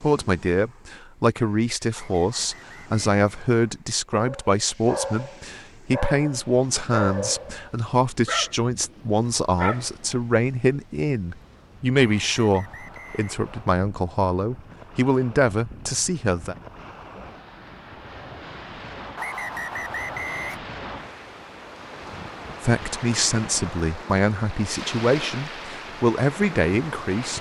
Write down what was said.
Sport, my dear, like a restiff horse, as I have heard described by sportsmen. He pains one's hands, and half disjoints one's arms to rein him in. You may be sure, interrupted my uncle Harlow, he will endeavour to see her there. Affect me sensibly. My unhappy situation will every day increase